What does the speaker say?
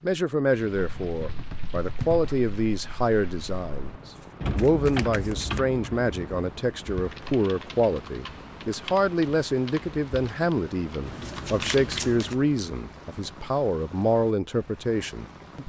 Measure for measure, therefore, by the quality of these higher designs, woven by his strange magic on a texture of poorer quality, is hardly less indicative than Hamlet even of Shakespeare's reason, of his power of moral interpretation.